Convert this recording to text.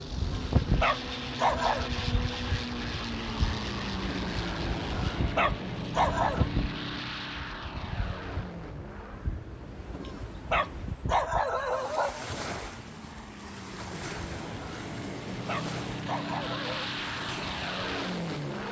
(no speech)